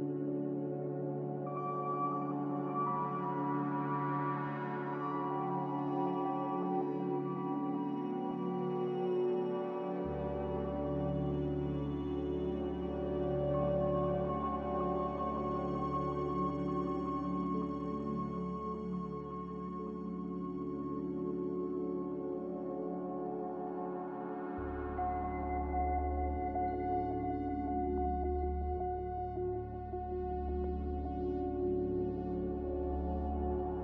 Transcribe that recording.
(no speech)